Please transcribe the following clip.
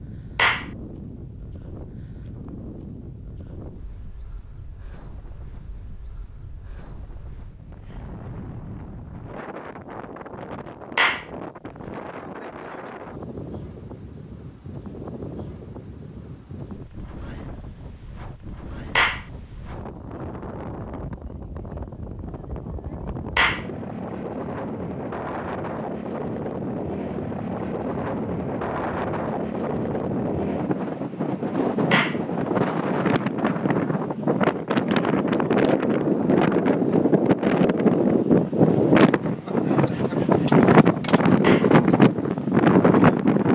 (no speech)